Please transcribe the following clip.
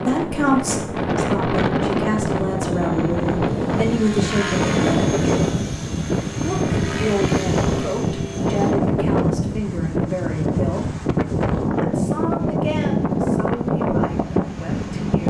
That counts as combat. She cast a glance around the room, ending with the shape of a picture. Look, the old man croaked, jabbing a calloused finger in a burial hill. That song again, so you might went to hear.